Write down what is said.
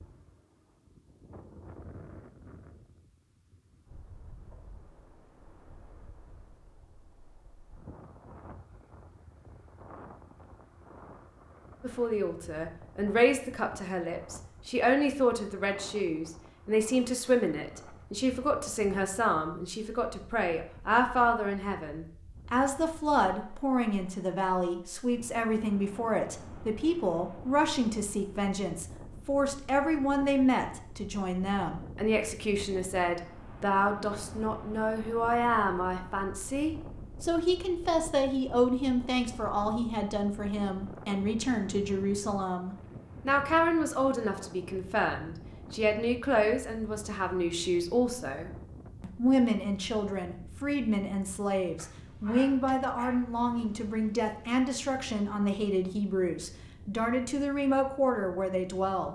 Before the altar and raised the cup to her lips, she only thought of the red shoes, and they seemed to swim in it, and she forgot to sing her psalm, and she forgot to pray, Our Father in heaven. As the flood pouring into the valley sweeps everything before it, the people, rushing to seek vengeance, forced everyone they met to join them. And the executioner said, Thou dost not know who I am, I fancy. So he confessed that he owed him thanks for all he had done for him, and returned to Jerusalem. Now Karen was old enough to be confirmed. She had new clothes and was to have new shoes also. Women and children, freedmen and slaves, winged by the ardent longing to bring death and destruction on the hated Hebrews, darted to the remote quarter where they dwelled.